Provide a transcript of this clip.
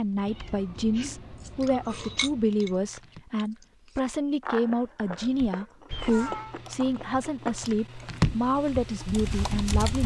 and Night by jinns who were of the true believers, and presently came out a Jinniya who, seeing Hasan asleep, marveled at his beauty and loveliness